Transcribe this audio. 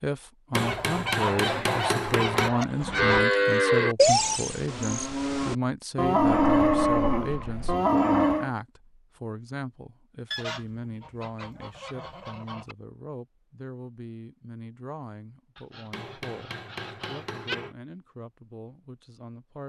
If, on the contrary, we suppose one instrument and several principal agents, we might say that there are several agents but one act. For example, if there be many drawing a ship by means of a rope, there will be many drawing but one pole. Corruptible and incorruptible, which is on the part